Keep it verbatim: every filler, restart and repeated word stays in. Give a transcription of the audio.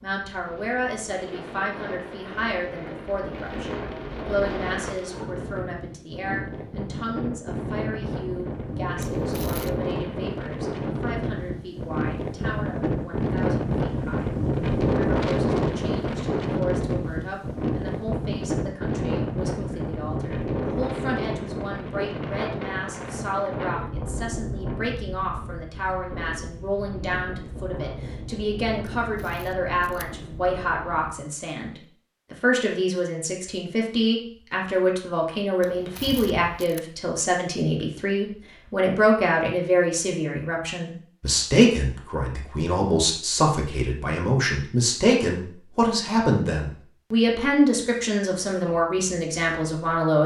Mount Tarawera is said to be five hundred feet higher than before the eruption. Glowing masses were thrown up into the air, and tons of fiery hue gases or illuminated vapors, five hundred feet wide, tower up one thousand feet high. River courses were changed, forests will burn up, and the whole face of the country was completely altered. The whole front edge was one bright red mass of solid rock, incessantly breaking off from the towering mass and rolling down to the foot of it, to be again covered by another avalanche of white-hot rocks and sand. The first of these was in sixteen fifty, after which the volcano remained feebly active till seventeen eighty-three, when it broke out in a very severe eruption. "Mistaken?" cried the Queen, almost suffocated by emotion. "Mistaken? What has happened then?" We append descriptions of some of the more recent examples of Mauna Loa